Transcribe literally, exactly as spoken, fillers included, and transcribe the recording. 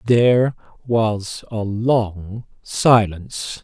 There was a long silence.